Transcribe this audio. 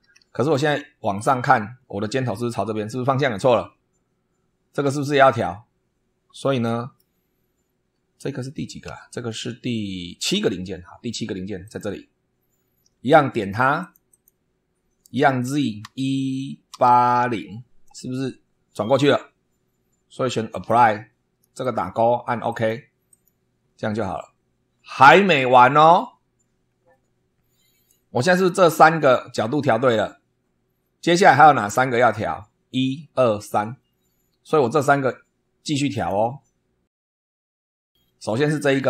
可是我现在往上看，我的尖头是不是朝这边？是不是方向也错了？这个是不是也要调？所以呢，这个是第几个啊？这个是第7个零件，好，第7个零件在这里，一样点它，一样 Z180， 是不是转过去了？所以选 Apply， 这个打勾按 OK， 这样就好了。还没完哦，我现在是不是这3个角度调对了？接下来还有哪3个要调？1、2、3，所以我这3个继续调哦。首先是这一个